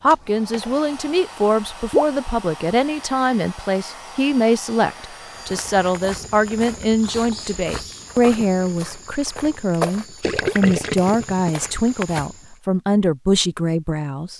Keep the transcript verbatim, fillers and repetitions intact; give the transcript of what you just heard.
Hopkins is willing to meet Forbes before the public at any time and place he may select to settle this argument in joint debate. Gray hair was crisply curling, and his dark eyes twinkled out from under bushy gray brows.